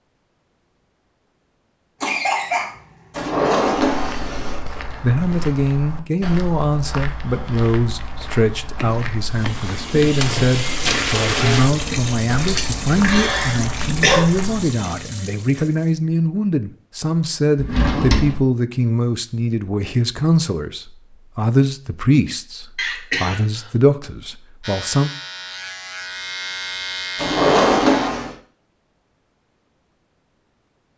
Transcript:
The hermit again gave no answer, but rose, stretched out his hand for the spade, and said, "So I came out from my ambush to find you, and I came from your bodyguard, and they recognized me unwounded. Some said the people the king most needed were his counselors, others the priests, others the doctors, while some..."